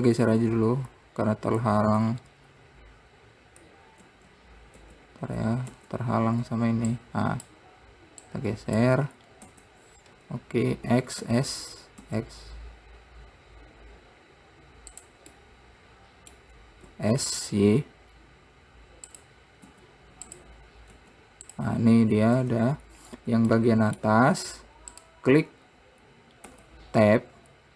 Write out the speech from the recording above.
geser aja dulu karena terhalang. Bentar ya, terhalang sama ini. Nah, kita geser. Oke, X. S, Y. Nah, ini dia ada yang bagian atas, klik tab,